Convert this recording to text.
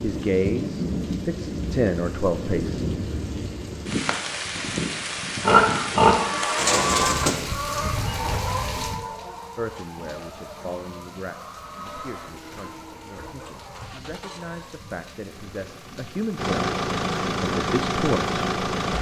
His gaze fixed 10 or 12 paces. Earthenware which had fallen in the grass appeared to his conscience more attention. He recognized the fact that it possessed a human form, and that this torch